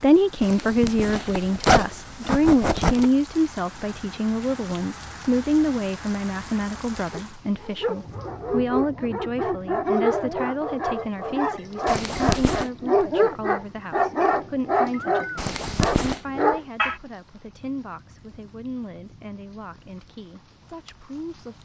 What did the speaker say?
Then he came for his year of waiting to us, during which he amused himself by teaching the little ones, smoothing the way for my mathematical brother, and fishing. We all agreed joyfully, and as the title had taken our fancy, we started hunting for a blue pitcher all over the house, couldn't find such a thing, and finally had to put up with a tin box with a wooden lid and a lock and key. Such proofs of